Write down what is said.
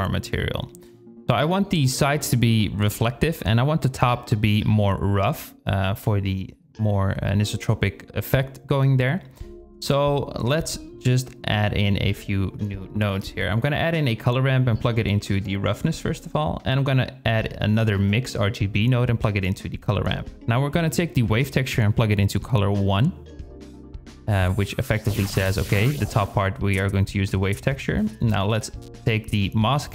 our material. So I want the sides to be reflective and I want the top to be more rough for the more anisotropic effect going there. So let's just add in a few new nodes here. I'm going to add in a color ramp and plug it into the roughness first of all. And I'm going to add another mix RGB node and plug it into the color ramp. Now we're going to take the wave texture and plug it into color 1, which effectively says, okay, the top part we are going to use the wave texture. Now let's take the mask